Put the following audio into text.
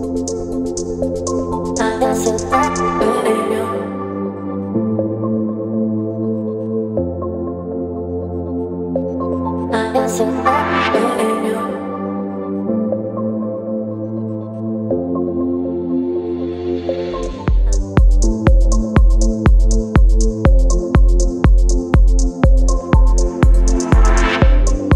(no speech)